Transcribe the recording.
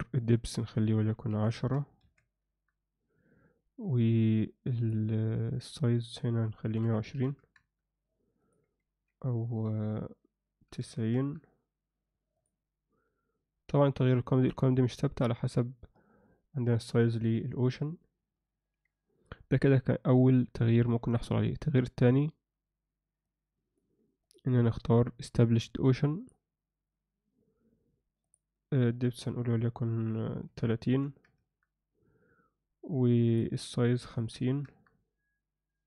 الدبس نخليه وليكن 10، والسايز هنا نخليه 120 او 90. طبعا تغيير القيم دي مش ثابتة، على حسب عندنا السايز للأوشن. ده كده كان أول تغيير ممكن نحصل عليه. التغيير التاني إننا نختار established ocean، الدبس هنقول وليكن 30 والسايز 50